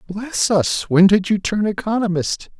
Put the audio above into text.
Bless us, when did you turn economist?